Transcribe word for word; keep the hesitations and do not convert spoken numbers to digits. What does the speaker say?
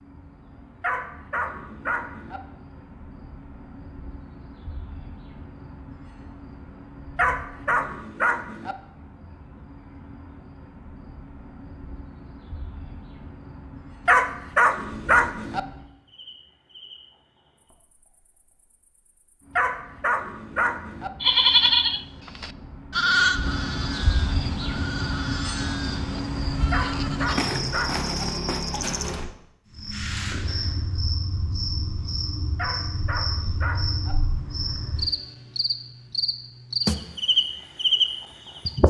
(no speech)